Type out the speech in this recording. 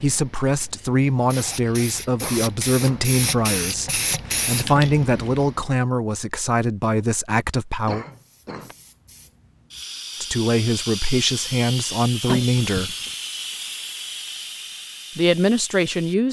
he suppressed 3 monasteries of the Observantine friars, and finding that little clamor was excited by this act of power, to lay his rapacious hands on the remainder. The administration used